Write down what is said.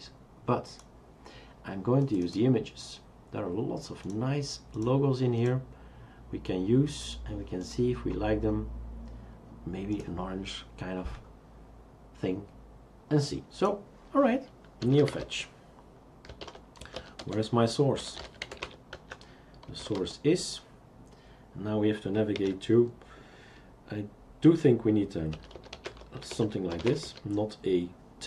but I'm going to use the images. There are lots of nice logos in here we can use, and we can see if we like them. Maybe an orange kind of thing, and see. So, alright, NeoFetch. Where's my source? The source is, now we have to navigate to, I do think we need something like this, not a